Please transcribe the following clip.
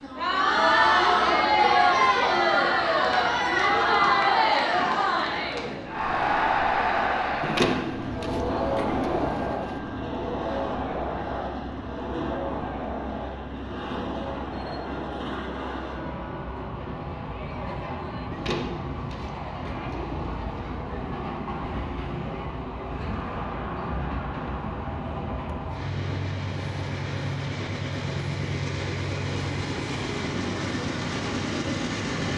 (no speech)